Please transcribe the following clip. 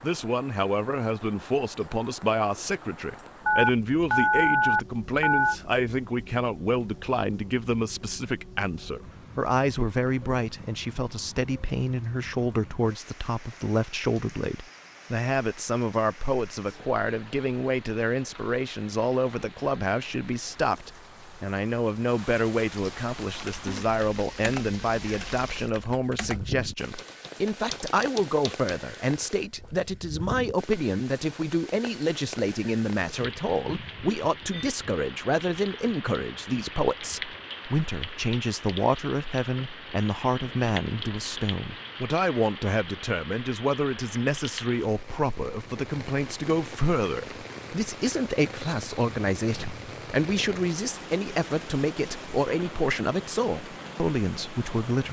This one, however, has been forced upon us by our secretary, and in view of the age of the complainants, I think we cannot well decline to give them a specific answer. Her eyes were very bright, and she felt a steady pain in her shoulder towards the top of the left shoulder blade. The habits some of our poets have acquired of giving way to their inspirations all over the clubhouse should be stopped, and I know of no better way to accomplish this desirable end than by the adoption of Homer's suggestion. In fact, I will go further and state that it is my opinion that if we do any legislating in the matter at all, we ought to discourage rather than encourage these poets. Winter changes the water of heaven and the heart of man into a stone. What I want to have determined is whether it is necessary or proper for the complaints to go further. This isn't a class organization, and we should resist any effort to make it, or any portion of it, so. Folians, which were glittering